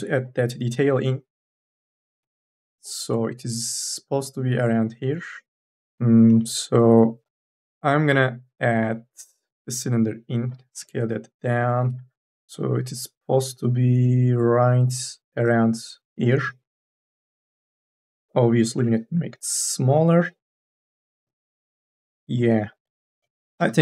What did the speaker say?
to add that detail in. So it is supposed to be around here. So I'm gonna add the cylinder in, scale that down. So it is supposed to be right around here. Obviously, we need to make it smaller. Yeah,